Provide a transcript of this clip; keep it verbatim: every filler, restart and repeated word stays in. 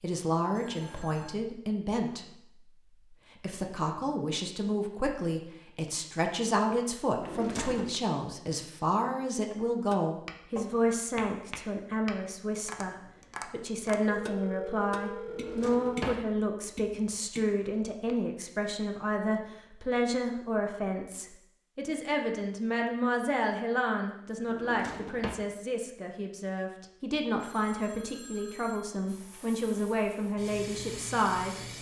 It is large and pointed and bent. If the cockle wishes to move quickly, it stretches out its foot from between the shells as far as it will go. His voice sank to an amorous whisper, but she said nothing in reply, nor could her looks be construed into any expression of either pleasure or offence. "It is evident Mademoiselle Helene does not like the Princess Ziska," he observed. He did not find her particularly troublesome when she was away from her ladyship's side,